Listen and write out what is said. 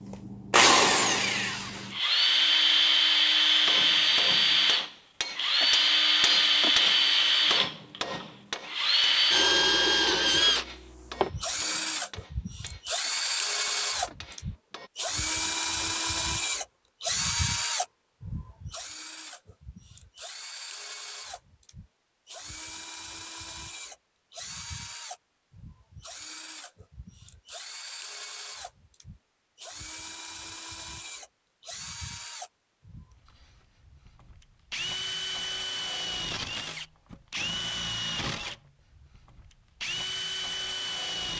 (no speech)